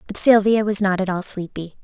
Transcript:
But Sylvia was not at all sleepy.